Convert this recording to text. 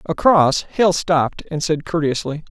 Across, Hale stopped and said courteously,